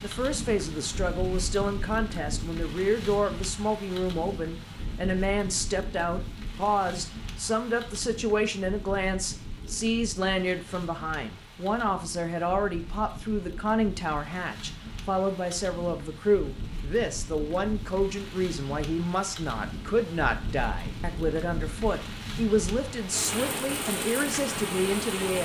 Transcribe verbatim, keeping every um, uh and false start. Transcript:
The first phase of the struggle was still in contest when the rear door of the smoking room opened and a man stepped out, paused, summed up the situation in a glance, seized Lanyard from behind. One officer had already popped through the conning tower hatch, followed by several of the crew. This, the one cogent reason why he must not, could not die. Back with it underfoot, he was lifted swiftly and irresistibly into the air.